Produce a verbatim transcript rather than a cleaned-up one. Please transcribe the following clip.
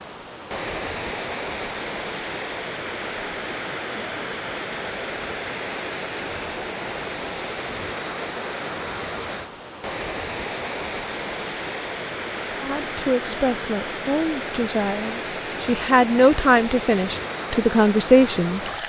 had to express my own desire." She had no time to finish to the conversation.